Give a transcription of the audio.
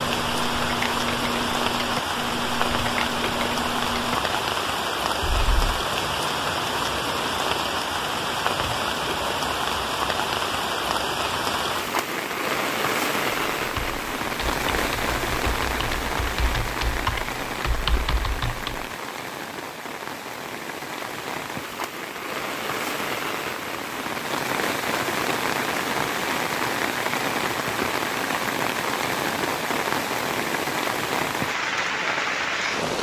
(no speech)